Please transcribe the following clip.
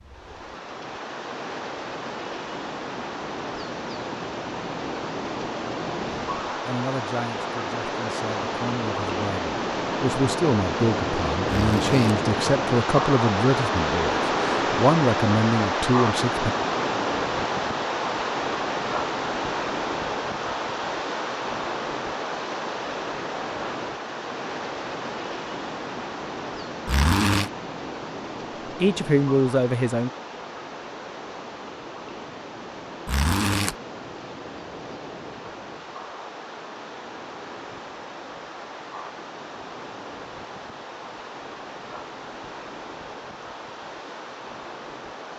And another giant stood just inside the corner of his garden, which was still not built upon and unchanged except for a couple of advertisement boards, one recommending a 2 and 6 pence. Each of whom rules over his own.